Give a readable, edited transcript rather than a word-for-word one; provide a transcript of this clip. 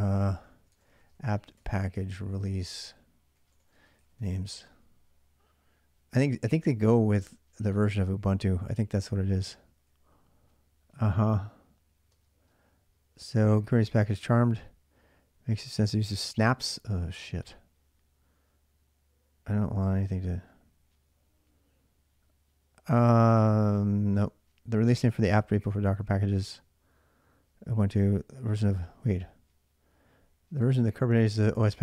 apt package release names. I think they go with the version of Ubuntu. I think that's what it is. So Kubernetes package charmed makes it sense to use snaps. Oh shit. I don't want anything to. Nope. The release name for the apt repo for Docker packages. Ubuntu version of the version of the Kubernetes OS